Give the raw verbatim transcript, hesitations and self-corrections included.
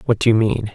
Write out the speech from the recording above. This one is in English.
What do you mean?